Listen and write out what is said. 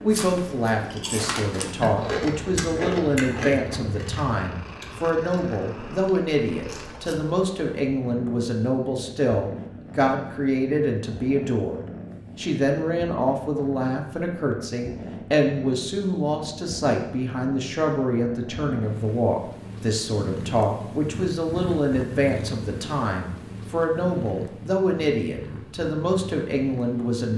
We both laughed at this sort of talk, which was a little in advance of the time, for a noble, though an idiot, to the most of England was a noble still, God created and to be adored. She then ran off with a laugh and a curtsy, and was soon lost to sight behind the shrubbery at the turning of the walk. This sort of talk, which was a little in advance of the time, for a noble, though an idiot, to the most of England was a